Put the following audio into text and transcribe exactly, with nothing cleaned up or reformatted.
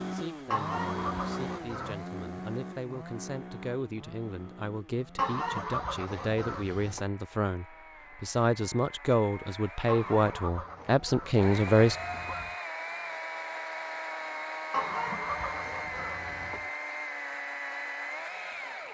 Seek them, seek these gentlemen, and if they will consent to go with you to England, I will give to each a duchy the day that we reascend the throne, besides as much gold as would pave Whitehall. Absent kings are very...